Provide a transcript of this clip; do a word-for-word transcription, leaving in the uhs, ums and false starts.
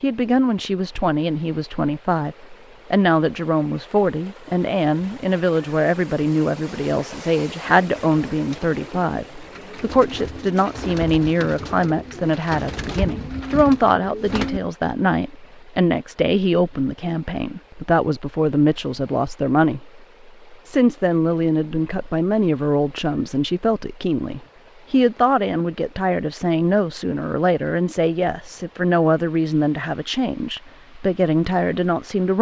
He had begun when she was twenty and he was twenty-five, and now that Jerome was forty, and Anne, in a village where everybody knew everybody else's age, had to own to being thirty-five, the courtship did not seem any nearer a climax than it had at the beginning. Jerome thought out the details that night, and next day he opened the campaign, but that was before the Mitchells had lost their money. Since then, Lillian had been cut by many of her old chums, and she felt it keenly. He had thought Anne would get tired of saying no sooner or later, and say yes, if for no other reason than to have a change, but getting tired did not seem to